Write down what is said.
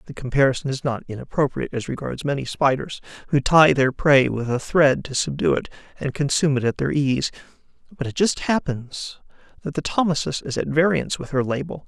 The comparison is not inappropriate as regards many spiders, who tie their prey with a thread to subdue it and consume it at their ease. But it just happens that the Thomisus is at variance with her label,